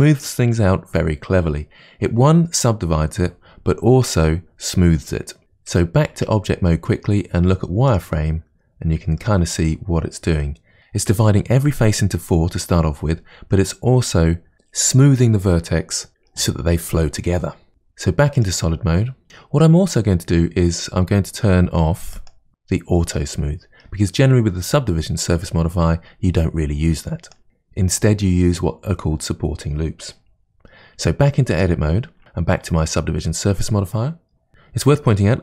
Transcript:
smooths things out very cleverly. It subdivides it, but also smooths it. So back to object mode quickly and look at wireframe, and you can kind of see what it's doing. It's dividing every face into 4 to start off with, but it's also smoothing the vertex so that they flow together. So back into solid mode. What I'm also going to do is I'm going to turn off the auto smooth, because generally with the subdivision surface modifier, you don't really use that. Instead, you use what are called supporting loops. So back into edit mode and back to my subdivision surface modifier. It's worth pointing out